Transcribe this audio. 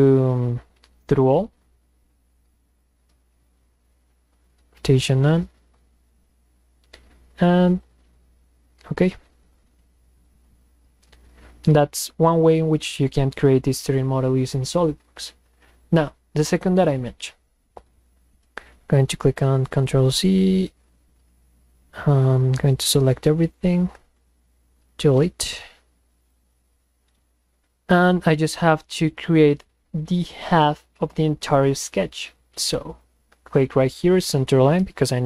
들어오. rotation은 and okay. That's one way in which you can create this terrain model using SolidWorks. Now, the second that I mentioned. Going to click on Ctrl-C. I'm going to select everything. Delete. And I just have to create the half of the entire sketch. So, click right here, center line, because I